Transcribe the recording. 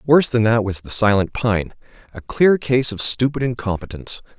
Worse than that was the silent pine, a clear case of stupid incompetence.